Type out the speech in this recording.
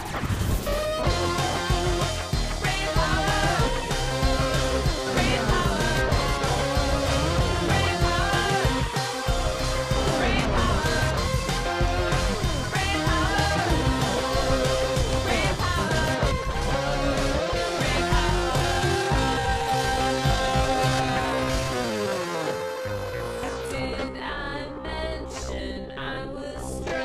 (no speech)